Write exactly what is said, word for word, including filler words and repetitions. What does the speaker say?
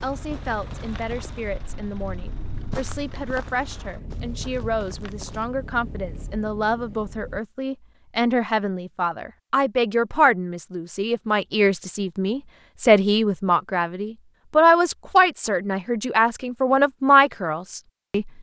Elsie felt in better spirits in the morning. Her sleep had refreshed her, and she arose with a stronger confidence in the love of both her earthly and her heavenly Father. "I beg your pardon, Miss Lucy, if my ears deceived me," said he with mock gravity, "but I was quite certain I heard you asking for one of my curls."